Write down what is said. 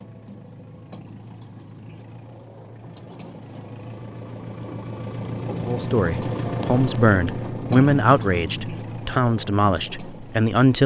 Whole story. Homes burned, women outraged, towns demolished, and the